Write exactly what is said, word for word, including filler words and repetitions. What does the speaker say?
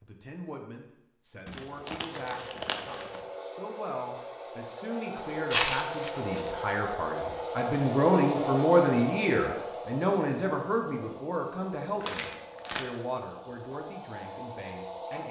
The Tin Woodman set to work with his axe so well that soon he cleared a passage for the entire party. I've been groaning for more than a year, and no one has ever heard me before or come to help me clear water where Dorothy drank and bathed and